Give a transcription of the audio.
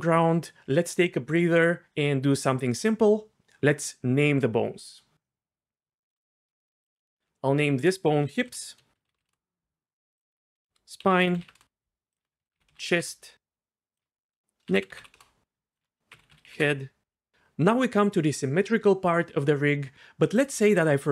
ground. Let's take a breather and do something simple. Let's name the bones. I'll name this bone hips, spine, chest, neck, head. Now we come to the symmetrical part of the rig, but let's say that I forgot